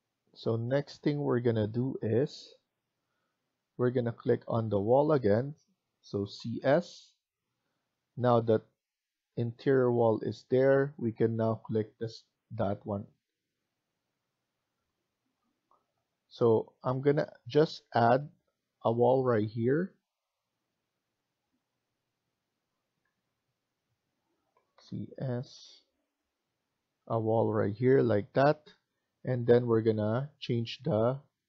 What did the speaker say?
So next thing we're gonna do is we're gonna click on the wall again. So CS. Now that interior wall is there, we can now click that one. So I'm gonna just add a wall right here. CS, a wall right here like that, and then we're gonna change the